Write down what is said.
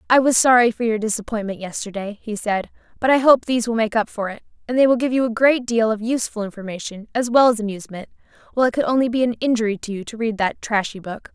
"I was sorry for your disappointment yesterday," he said, "but I hope these will make up for it, and they will give you a great deal of useful information as well as amusement, while it could only be an injury to you to read that trashy book."